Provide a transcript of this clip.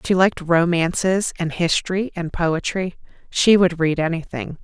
She liked romances and history and poetry. She would read anything.